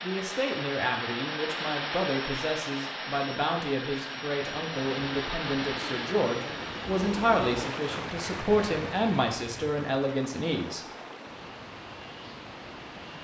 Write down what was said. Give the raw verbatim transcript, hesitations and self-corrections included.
The estate near Aberdeen, which my brother possesses by the bounty of his great uncle in the dependant of Sir George, was entirely sufficient to support him and my sister in elegance and ease.